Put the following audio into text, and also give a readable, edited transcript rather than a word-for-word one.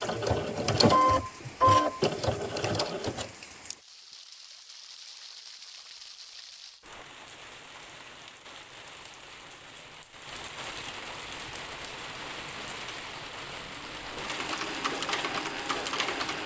(no speech)